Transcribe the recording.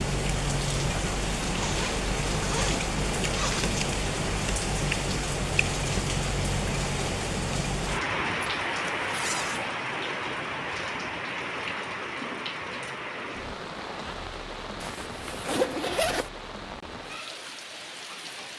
(no speech)